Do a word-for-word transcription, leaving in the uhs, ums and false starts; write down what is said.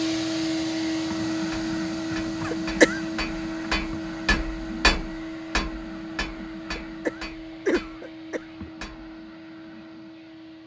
(no speech)